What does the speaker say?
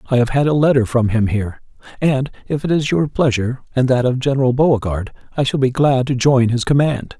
I have had a letter from him here, and if it is your pleasure and that of General Beauregard, I shall be glad to join his command."